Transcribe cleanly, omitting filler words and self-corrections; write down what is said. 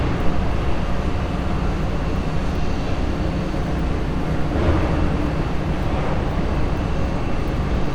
(no speech)